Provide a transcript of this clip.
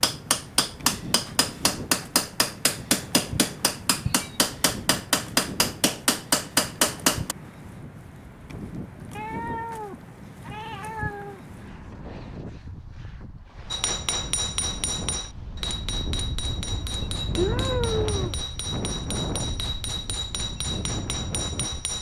(no speech)